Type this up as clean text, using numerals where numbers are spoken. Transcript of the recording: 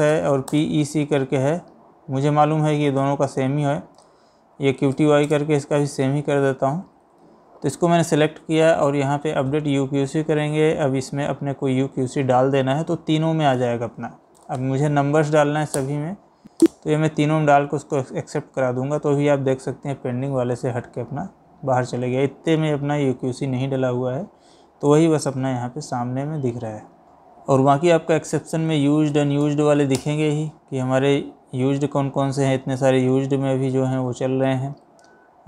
है और PEC करके है, मुझे मालूम है कि ये दोनों का सेम ही है। ये QTY करके इसका भी सेम ही कर देता हूँ। तो इसको मैंने सेलेक्ट किया और यहाँ पे अपडेट UQC करेंगे। अब इसमें अपने को UQC डाल देना है तो तीनों में आ जाएगा अपना। अब मुझे नंबर्स डालना है सभी में, तो ये मैं तीनों में डाल के उसको एक्सेप्ट करा दूंगा। तो अभी आप देख सकते हैं पेंडिंग वाले से हट के अपना बाहर चले गया। इतने में अपना UQC नहीं डला हुआ है, तो वही बस अपना यहाँ पे सामने में दिख रहा है। और बाकी आपका एक्सेप्शन में यूज्ड अनयूज्ड वाले दिखेंगे ही कि हमारे यूज्ड कौन कौन से हैं। इतने सारे यूज्ड में भी जो हैं वो चल रहे हैं।